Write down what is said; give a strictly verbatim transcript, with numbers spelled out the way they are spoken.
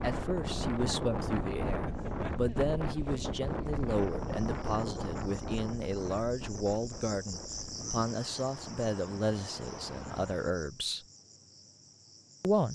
At first, he was swept through the air, but then he was gently lowered and deposited within a large walled garden upon a soft bed of lettuces and other herbs. Go on.